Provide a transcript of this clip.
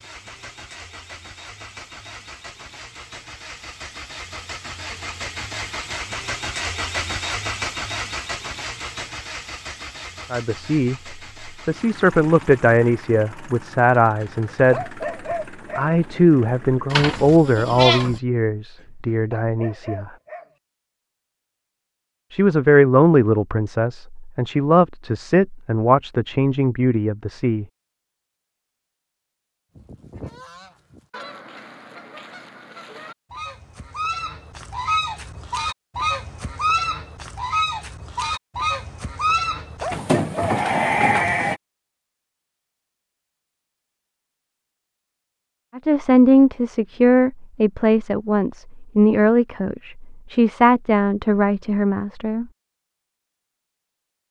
By the sea serpent looked at Dionysia with sad eyes and said, "I too have been growing older all these years, dear Dionysia." She was a very lonely little princess, and she loved to sit and watch the changing beauty of the sea. After sending to secure a place at once in the early coach, she sat down to write to her master.